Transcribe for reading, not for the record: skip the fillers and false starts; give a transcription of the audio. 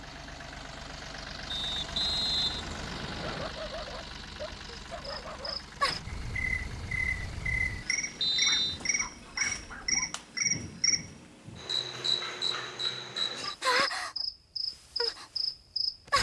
(no speech)